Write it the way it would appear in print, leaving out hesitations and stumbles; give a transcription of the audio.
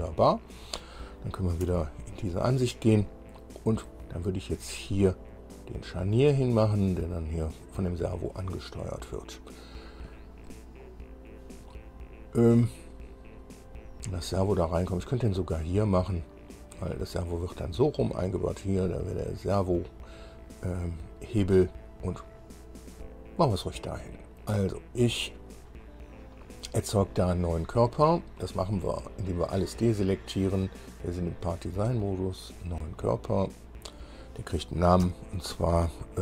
Wunderbar. Dann können wir wieder in diese Ansicht gehen und dann würde ich jetzt hier den Scharnier hinmachen, der dann hier von dem Servo angesteuert wird. Das Servo da reinkommt. Ich könnte den sogar hier machen, weil das Servo wird dann so rum eingebaut. Hier, da wäre der Servo-Hebel und machen wir es ruhig dahin. Also, ich erzeuge da einen neuen Körper. Das machen wir, indem wir alles deselektieren. Wir sind im Part Design Modus, neuen Körper. Der kriegt einen Namen und zwar